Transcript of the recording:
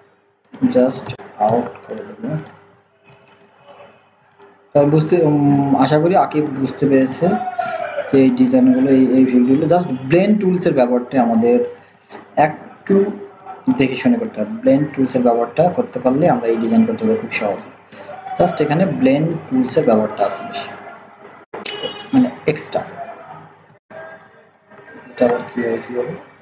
Just out করে দেব। আশা করি আকিব বুঝতে পেরেছে যে এই ডিজাইনগুলো, এই ভিউগুলো জাস্ট ব্লেন্ড টুলসের ব্যবহারটা আমাদের একটু দেখে শুনে করতে হবে। ব্লেন্ড টুলসের ব্যবহারটা করতে পারলে আমরা এই ডিজাইন করতে পারবো খুব সহজে। জাস্ট এখানে ব্লেন্ড টুলসের ব্যবহারটা আছে বেশি, মানে এক্সট্রা। এটা আবার কি হবে